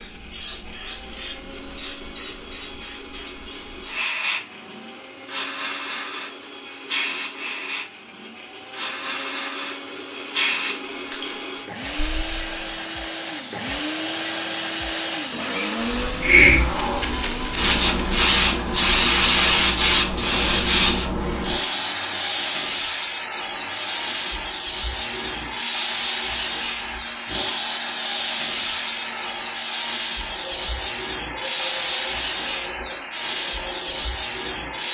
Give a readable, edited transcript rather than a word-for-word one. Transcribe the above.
(no speech)